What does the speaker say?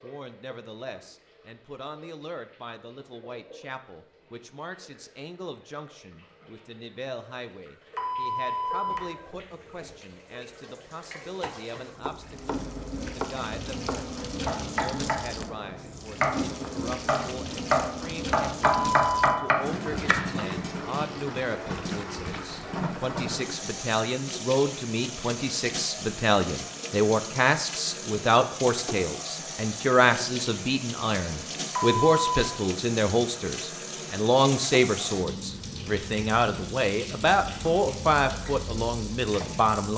warned nevertheless, and put on the alert by the Little White Chapel, which marks its angle of junction with the Nivelles Highway. He had probably put a question as to the possibility of an obstacle to guide the moment had arrived for the incorruptible and supreme entity to alter its plans. Odd numerical coincidence. 26 battalions rode to meet 26 battalion. They wore casques without horsetails and cuirasses of beaten iron, with horse pistols in their holsters and long saber swords. Everything out of the way, about 4 or 5 foot along the middle of the bottom line.